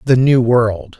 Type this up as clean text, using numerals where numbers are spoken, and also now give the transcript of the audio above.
The New World.